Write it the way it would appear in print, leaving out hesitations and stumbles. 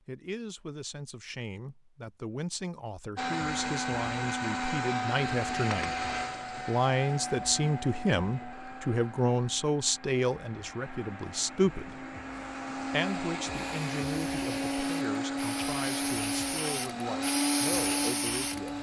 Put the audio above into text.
It is with a sense of shame that the wincing author hears his lines repeated night after night, lines that seem to him to have grown so stale and disreputably stupid, and which the ingenuity of the players contrives to instill with life. No,